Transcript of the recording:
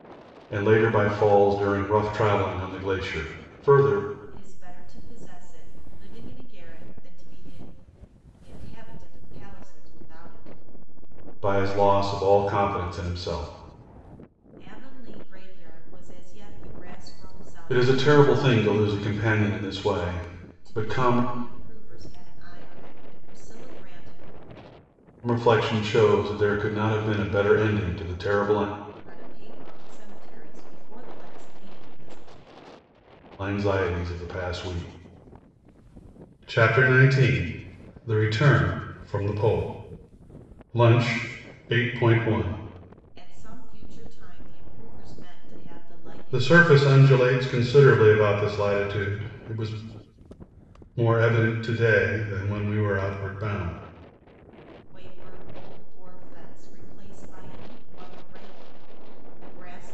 and later by falls during rough traveling on the glacier. Further, it is better to possess it, living in a garret, than to be inhabitant of palaces without it. By his loss of all confidence in himself. Avonlea graveyard was as yet the grass-grown south. It is a terrible thing to lose a companion in this way, but come. Reflection shows that there could not have been a better ending to the terrible end. Anxieties of the past week. Chapter 19. The Return from the Pole. Lunch 8.1. At some future time, the improvers meant to have the light. The surface undulates considerably about this latitude. It was more evident today than when we were outward bound.